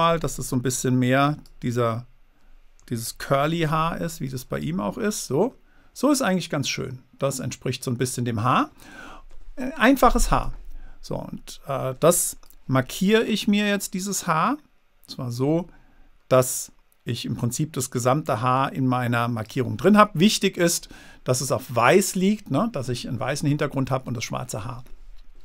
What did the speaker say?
dass es so ein bisschen mehr dieses Curly Haar ist, wie das bei ihm auch ist. So ist eigentlich ganz schön. Das entspricht so ein bisschen dem Haar. Einfaches Haar. So, und das markiere ich mir jetzt, dieses Haar. Und zwar so, dass ich im Prinzip das gesamte Haar in meiner Markierung drin habe. Wichtig ist, dass es auf weiß liegt, ne? Dass ich einen weißen Hintergrund habe und das schwarze Haar.